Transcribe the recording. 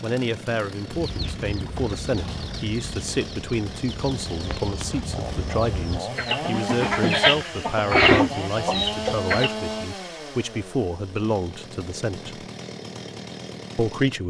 When any affair of importance came before the Senate, he used to sit between the two consuls upon the seats of the tribunes. He reserved for himself the power of granting license to travel out of Italy, which before had belonged to the Senate. All creature